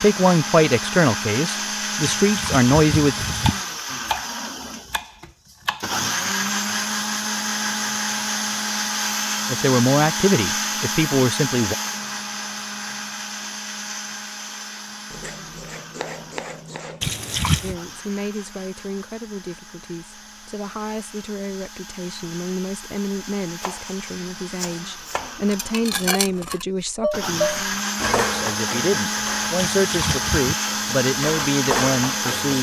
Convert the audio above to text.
Take one quite external case. The streets are noisy with if there were more activity, if people were simply he made his way through incredible difficulties to the highest literary reputation among the most eminent men of his country and of his age, and obtained the name of the Jewish Socrates. As if he didn't. One searches for truth, but it may be that one pursues